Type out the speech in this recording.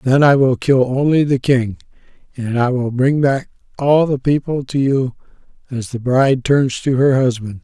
Then I will kill only the king, and I will bring back all the people to you as the bride turns to her husband.